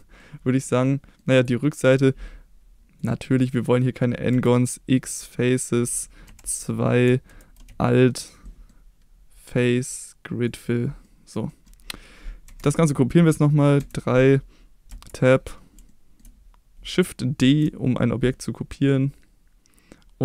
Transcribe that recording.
würde ich sagen, naja, die Rückseite, natürlich, wir wollen hier keine N-Gons, X, Faces, 2, Alt, Face, Grid Fill, so. Das Ganze kopieren wir jetzt nochmal, 3, Tab, Shift D, um ein Objekt zu kopieren.